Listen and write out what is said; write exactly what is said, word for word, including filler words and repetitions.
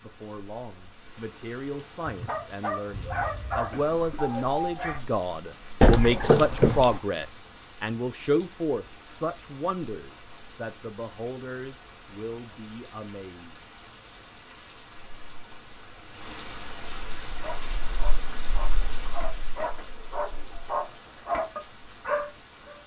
before long, material science and learning, as well as the knowledge of God, will make such progress and will show forth such wonders that the beholders will be amazed.